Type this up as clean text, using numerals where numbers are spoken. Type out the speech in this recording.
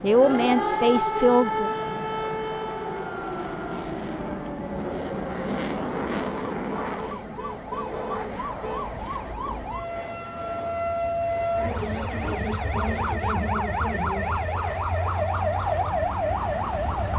The old man's face filled with